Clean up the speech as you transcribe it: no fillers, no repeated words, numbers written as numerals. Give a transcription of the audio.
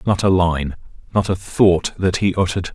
not a line, not a thought that he uttered.